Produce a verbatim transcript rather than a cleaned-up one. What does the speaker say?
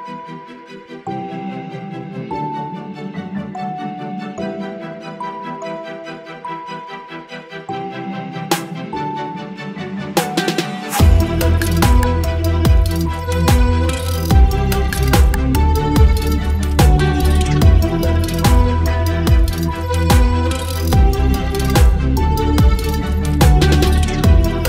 (no speech)